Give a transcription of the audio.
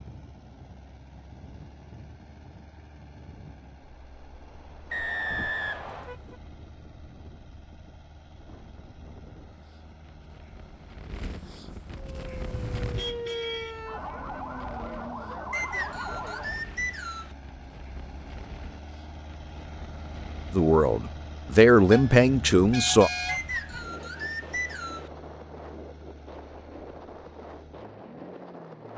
The world. There Limpang Chung saw...